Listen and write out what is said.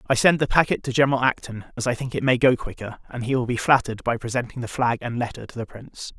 I send the packet to General Acton, as I think it may go quicker, and he will be flattered by presenting the flag and letter to the Prince.